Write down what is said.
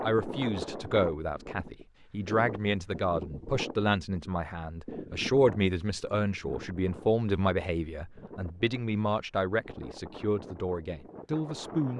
I refused to go without Cathy. He dragged me into the garden, pushed the lantern into my hand, assured me that Mr. Earnshaw should be informed of my behaviour, and bidding me march directly, secured the door again. Silver spoon